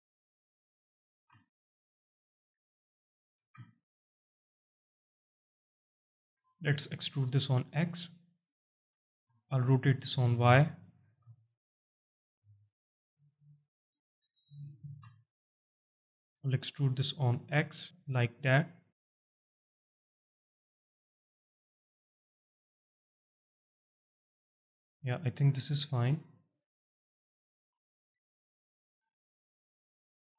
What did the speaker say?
Let's extrude this on X. I'll rotate this on Y. I'll extrude this on X like that. Yeah, I think this is fine.